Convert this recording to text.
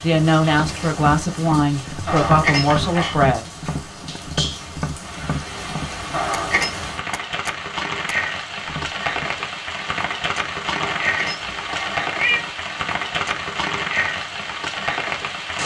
The unknown asked for a glass of wine, broke off a morsel of bread.